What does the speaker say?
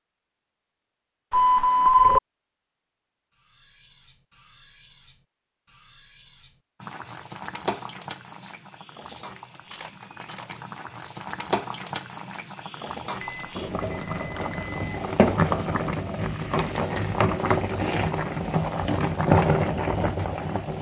(no speech)